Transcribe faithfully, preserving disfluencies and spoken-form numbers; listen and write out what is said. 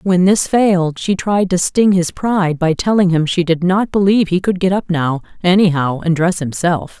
When this failed, she tried to sting his pride by telling him she did not believe he could get up now, anyhow, and dress himself.